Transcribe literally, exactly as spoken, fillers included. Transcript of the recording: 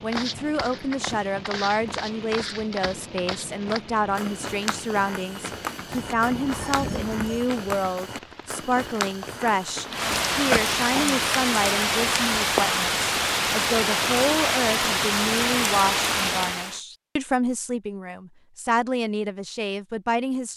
When he threw open the shutter of the large unglazed window space and looked out on his strange surroundings, he found himself in a new world, sparkling, fresh, clear, shining with sunlight and glistening with wetness, as though the whole earth had been newly washed and varnished. From his sleeping room, sadly in need of a shave but biting his